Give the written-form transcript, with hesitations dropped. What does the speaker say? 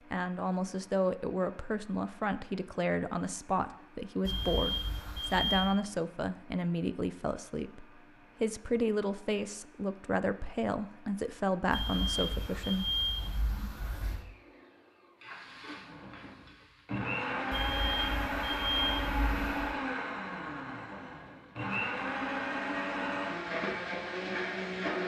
and almost as though it were a personal affront, he declared on the spot that he was bored, sat down on the sofa, and immediately fell asleep. His pretty little face looked rather pale as it fell back on the sofa cushion.